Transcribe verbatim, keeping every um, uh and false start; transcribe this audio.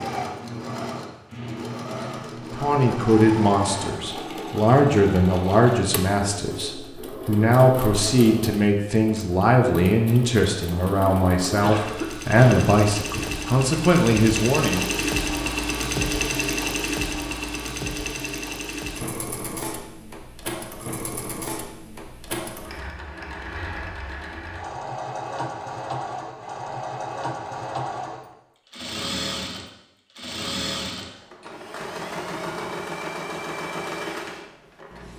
tawny-coated monsters, larger than the largest mastiffs, who now proceed to make things lively and interesting around myself and the bicycle. Consequently, his warning.